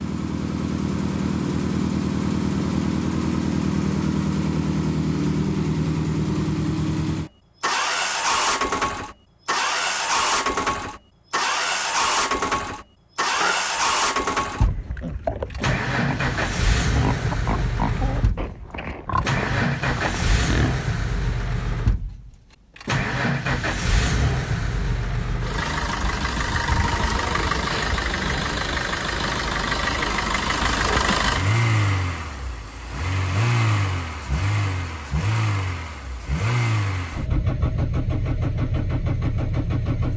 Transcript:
(no speech)